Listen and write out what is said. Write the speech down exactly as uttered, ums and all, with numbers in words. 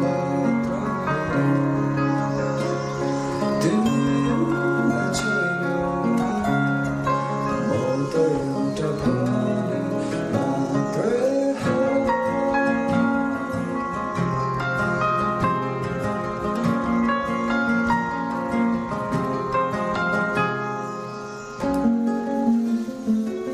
(no speech)